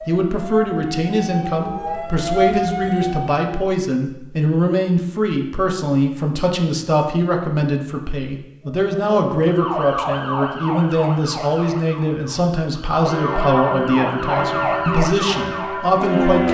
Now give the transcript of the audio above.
He would prefer to retain his income, persuade his readers to buy poison, and remain free, personally, from touching the stuff he recommended for pay. But there is now a graver corruption at work even than this always negative and sometimes positive power of the advertiser. Imposition, often quite